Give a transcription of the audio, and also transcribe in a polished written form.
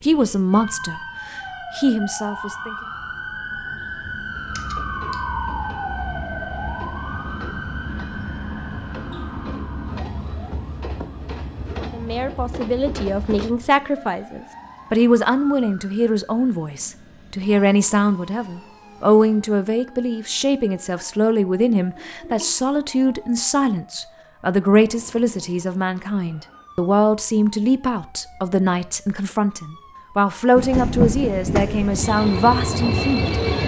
He was a monster. He himself was thinking. The mere possibility of making sacrifices. But he was unwilling to hear his own voice, to hear any sound whatever, owing to a vague belief shaping itself slowly within him that solitude and silence are the greatest felicities of mankind. The world seemed to leap out of the night and confront him, while floating up to his ears there came a sound vast and fluid,